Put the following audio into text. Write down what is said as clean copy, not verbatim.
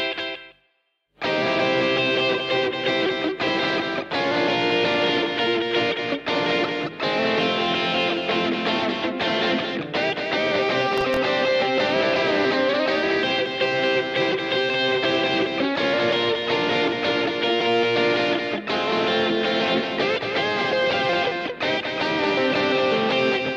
(no speech)